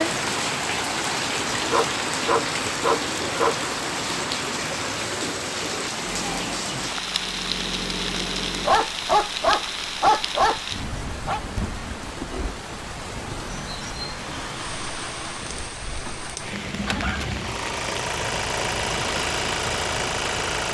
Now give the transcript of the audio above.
(no speech)